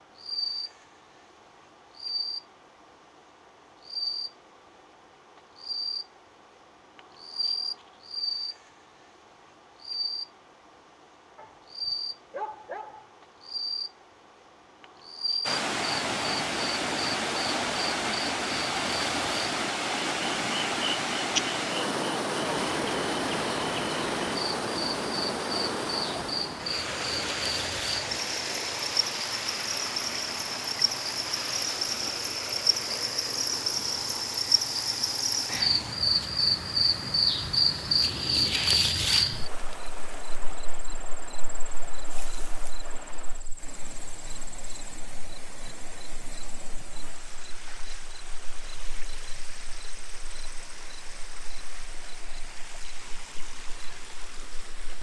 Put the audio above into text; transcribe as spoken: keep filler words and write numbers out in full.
(no speech)